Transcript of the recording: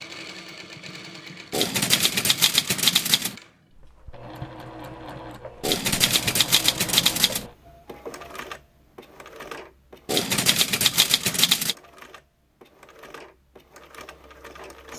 (no speech)